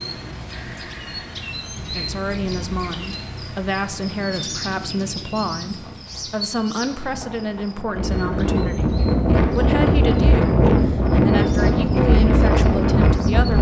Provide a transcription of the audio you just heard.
It's already in his mind, a vast inheritance perhaps misapplied, of some unprecedented importance and opportunity. What had he to do? And then after an equally ineffectual attempt at the other